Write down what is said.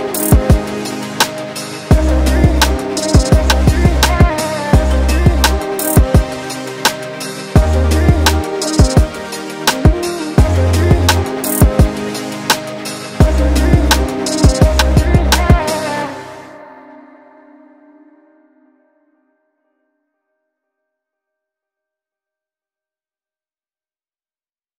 (no speech)